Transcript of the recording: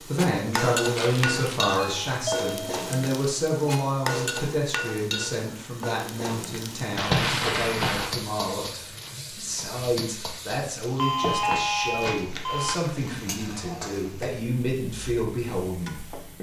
The van travelled only so far as Shaston, and there were several miles of pedestrian descent from that mountain town to the Volvo from Arlott. Besides, that's only just a show, or something for you to do that you midn't feel beholden.